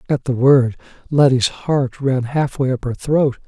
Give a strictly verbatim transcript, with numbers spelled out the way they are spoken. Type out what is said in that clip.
At the word, Letty's heart ran halfway up her throat.